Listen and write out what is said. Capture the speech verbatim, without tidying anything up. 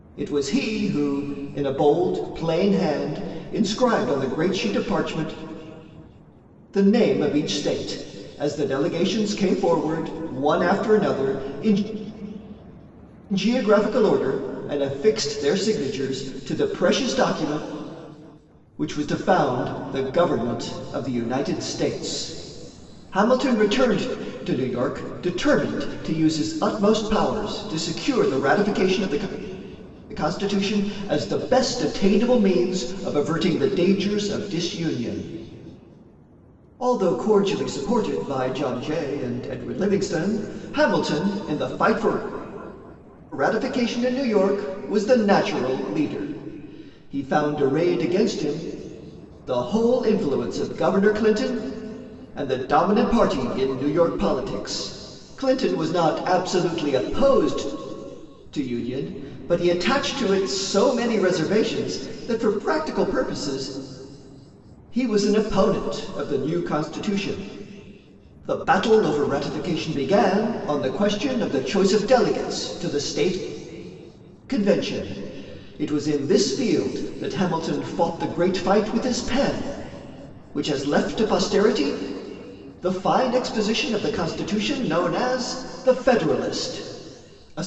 It was he who, in a bold, plain hand, inscribed on the great sheet of parchment the name of each state, as the delegations came forward, one after another, in geographical order, and affixed their signatures to the precious document which was to found the government of the United States. Hamilton returned to New York, determined to use his utmost powers to secure the ratification of the, the Constitution as the best attainable means of averting the dangers of disunion. Although cordially supported by John Jay and Edward Livingston, Hamilton, in the fight for ratification in New York, was the natural leader. He found arrayed against him the whole influence of Governor Clinton and the dominant party in New York politics. Clinton was not absolutely opposed to union, but he attached to it so many reservations that for practical purposes, he was an opponent of the new Constitution. The battle over ratification began on the question of the choice of delegates to the state convention. It was in this field that Hamilton fought the great fight with his pen, which has left to posterity the fine exposition of the Constitution known as the Federalist.